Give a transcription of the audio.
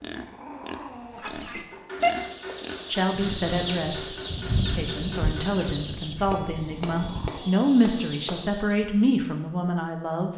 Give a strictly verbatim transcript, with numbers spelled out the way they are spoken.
shall be set at rest. Patience or intelligence can solve the enigma. No mystery shall separate me from the woman I love.